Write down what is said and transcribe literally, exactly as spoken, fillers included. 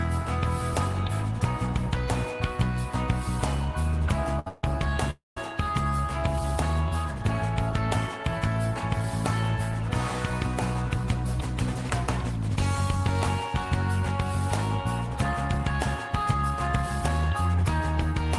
(no speech)